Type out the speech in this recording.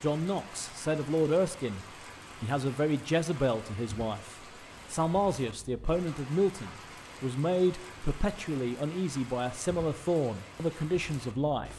John Knox said of Lord Erskine, "He has a very Jezebel to his wife." Salmasius, the opponent of Milton, was made perpetually uneasy by a similar thorn, other conditions of life,